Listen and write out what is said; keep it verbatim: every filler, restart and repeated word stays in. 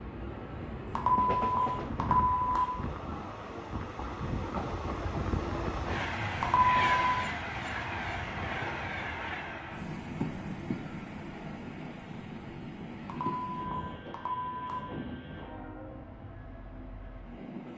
(no speech)